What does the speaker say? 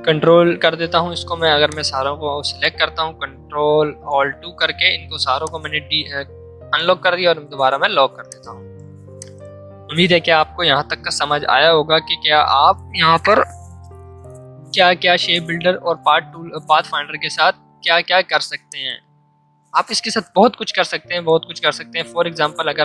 Control कर देता हूँ इसको मैं। अगर मैं सारों को सिलेक्ट करता हूँ कंट्रोल ऑल्ट 2 करके, इनको सारों को मैंने अनलॉक कर दिया और दोबारा मैं लॉक कर देता हूँ। उम्मीद है कि आपको यहाँ तक का समझ आया होगा कि क्या आप यहाँ पर क्या क्या शेप बिल्डर और पाथ फाइंडर के साथ क्या क्या कर सकते हैं। आप इसके साथ बहुत कुछ कर सकते हैं, बहुत कुछ कर सकते हैं। फॉर एग्जांपल अगर